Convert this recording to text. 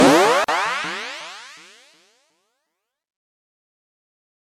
(no speech)